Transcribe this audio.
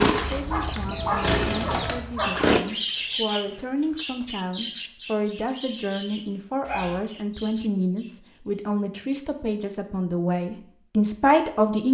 while returning from town, or it does the journey in 4 hours and 20 minutes with only 3 stoppages upon the way. In spite of the